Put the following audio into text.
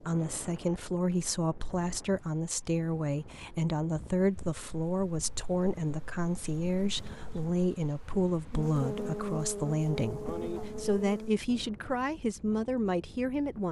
On the second floor, he saw plaster on the stairway, and on the third, the floor was torn and the concierge lay in a pool of blood across the landing. So that if he should cry, his mother might hear him at once.